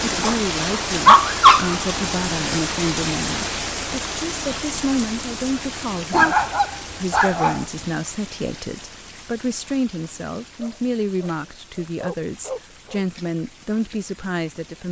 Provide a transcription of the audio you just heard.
It's very likely, answered Ibarra in a friendly manner. But just at this moment I don't recall him. His reverence is now satiated, but restrained himself and merely remarked to the others, "Gentlemen, don't be surprised at the